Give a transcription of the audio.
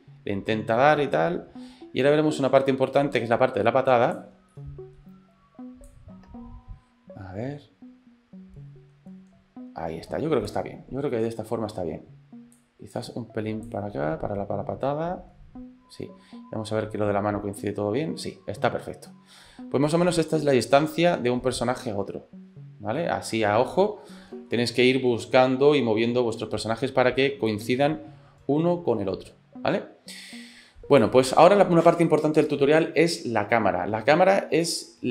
Le intenta dar y tal. Y ahora veremos una parte importante, que es la parte de la patada. A ver. Ahí está, yo creo que está bien. Yo creo que de esta forma está bien. Quizás un pelín para acá, para la patada. Sí. Vamos a ver que lo de la mano coincide todo bien. Sí, está perfecto. Pues más o menos esta es la distancia de un personaje a otro. ¿Vale? Así a ojo. Tenéis que ir buscando y moviendo vuestros personajes para que coincidan uno con el otro. ¿Vale? Bueno, pues ahora una parte importante del tutorial es la cámara. La cámara es